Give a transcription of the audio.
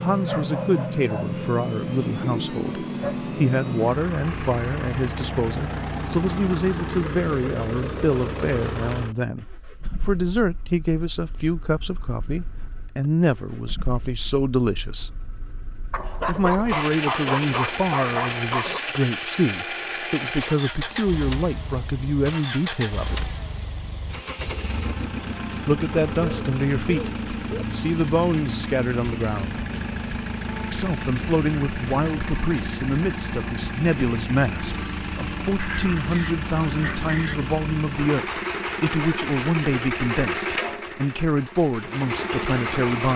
Hans was a good caterer for our little household. He had water and fire at his disposal, so that he was able to vary our bill of fare now and then. For dessert he gave us a few cups of coffee, and never was coffee so delicious. If my eyes were able to range afar over this great sea, it was because a peculiar light brought to view every detail of it. Look at that dust under your feet. See the bones scattered on the ground. Myself am floating with wild caprice in the midst of this nebulous mass of 1,400,000 times the volume of the Earth, into which it will one day be condensed and carried forward amongst the planetary bodies.